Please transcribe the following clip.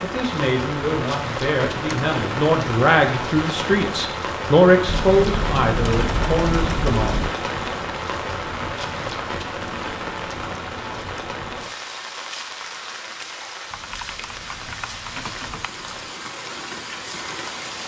But these maidens will not bear to be handled, nor dragged through the streets, nor exposed either at the corners of them all.